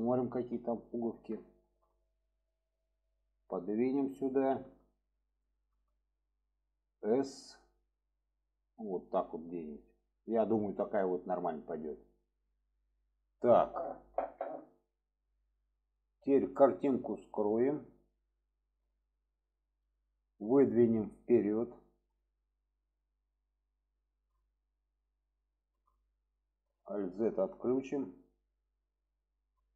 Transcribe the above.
Смотрим, какие там пуговки. Подвинем сюда. S. Вот так вот где-нибудь. Я думаю, такая вот нормально пойдет. Так. Теперь картинку скроем. Выдвинем вперед. Alt-Z отключим.